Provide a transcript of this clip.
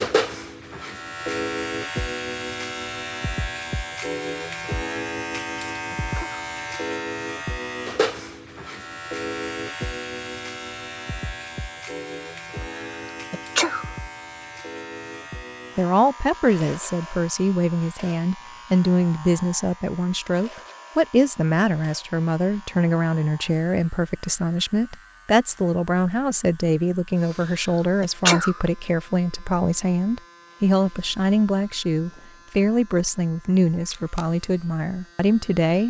"They're all Pepperses," said Percy, waving his hand, and doing the business up at one stroke. "What is the matter?" asked her mother, turning around in her chair in perfect astonishment. "That's the little brown house," said Davy, looking over her shoulder as Phronsie put it carefully into Polly's hand. He held up a shining black shoe, fairly bristling with newness for Polly to admire. "Got him to day?"